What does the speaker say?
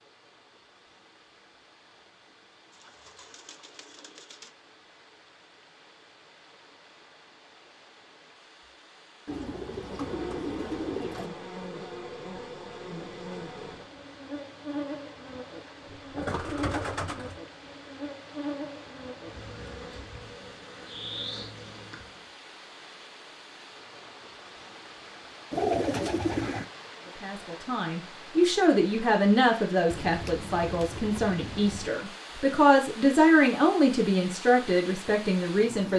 Time, you show that you have enough of those Catholic cycles concerning Easter, because desiring only to be instructed respecting the reason for